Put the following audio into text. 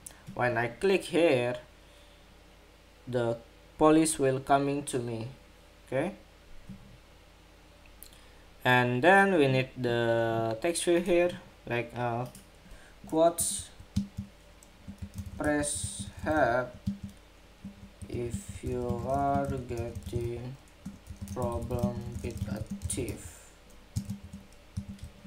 When I click here, the police will coming to me. Okay, and then we need the text field here, like quotes, press help if you are getting problem with a thief.